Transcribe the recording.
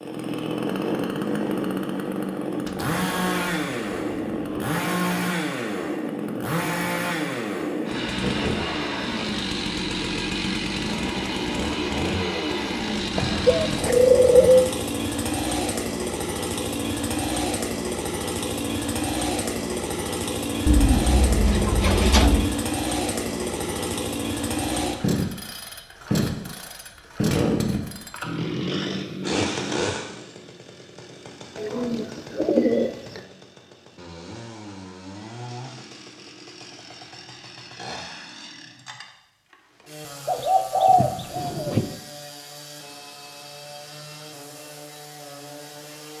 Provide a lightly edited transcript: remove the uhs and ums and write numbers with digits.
(no speech)